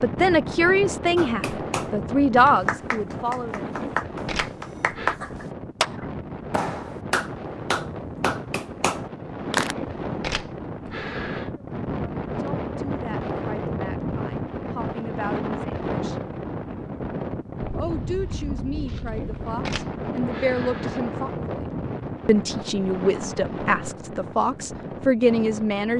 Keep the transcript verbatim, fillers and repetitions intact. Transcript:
But then a curious thing happened. The three dogs who had followed him. Don't do that, cried the magpie, hopping about in his anguish. Oh, do choose me, cried the fox, and the bear looked at him thoughtfully. Been teaching you wisdom, asked the fox, forgetting his manners